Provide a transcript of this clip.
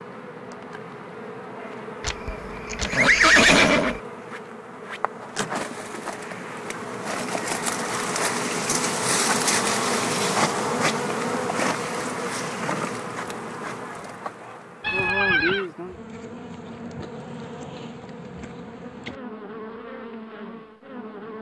(no speech)